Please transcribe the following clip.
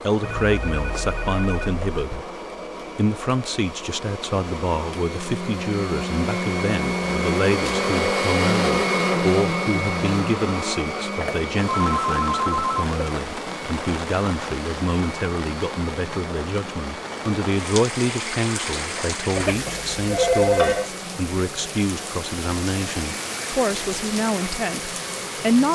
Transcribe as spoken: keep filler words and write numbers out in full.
Elder Craig Mill sat by Milton Hibbard. In the front seats just outside the bar were the fifty jurors, and back of them were the ladies who had come early, or who had been given the seats of their gentlemen friends who had come early, and whose gallantry had momentarily gotten the better of their judgment. Under the adroit lead of counsel, they told each the same story, and were excused cross-examination. Of course was he now intent, and not